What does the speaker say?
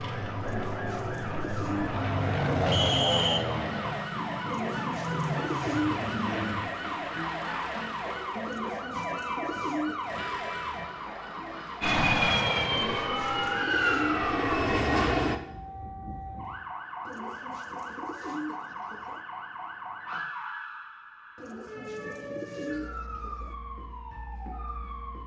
(no speech)